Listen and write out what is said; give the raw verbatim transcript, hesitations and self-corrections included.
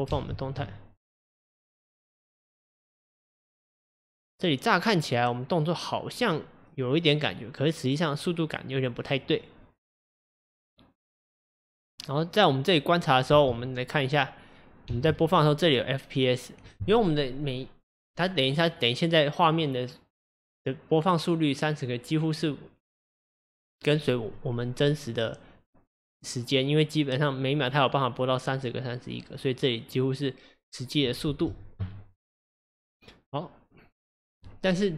播放我们动态。这里乍看起来我们动作好像有一点感觉，可是实际上速度感有点不太对。然后在我们这里观察的时候，我们来看一下，我们在播放的时候这里有 F P S， 因为我们的每它等一下等于现在画面的的播放速率三十个几乎是跟随我们真实的时间，因为基本上每秒它有办法播到三十个、三十一个，所以这里几乎是实际的速度。好，但是